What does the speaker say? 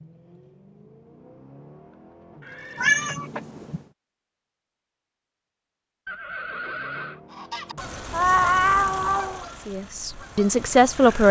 Yes. In successful operation.